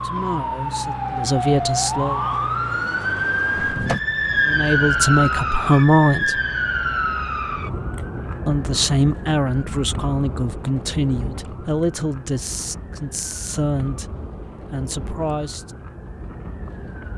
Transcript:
Tomorrow, said Lizaveta slowly, unable to make up her mind. On the same errand, Raskolnikov continued, a little disconcerted and surprised